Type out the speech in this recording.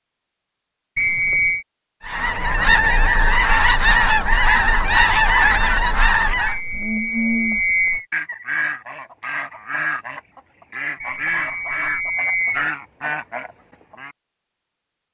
(no speech)